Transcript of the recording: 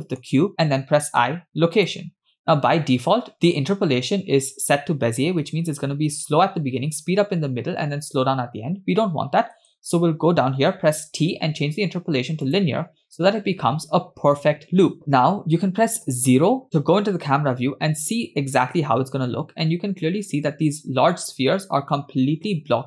the cube and then press I, location. Now by default, the interpolation is set to Bezier, which means it's going to be slow at the beginning, speed up in the middle, and then slow down at the end. We don't want that. So we'll go down here, press T and change the interpolation to linear so that it becomes a perfect loop. Now you can press 0 to go into the camera view and see exactly how it's going to look. And you can clearly see that these large spheres are completely blocked